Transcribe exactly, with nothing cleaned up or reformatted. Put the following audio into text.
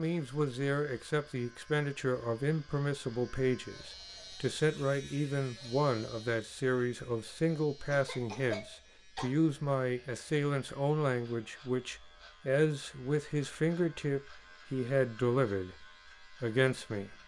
means was there except the expenditure of impermissible pages to set right even one of that series of single passing hints, to use my assailant's own language, which, as with his fingertip he had delivered, against me.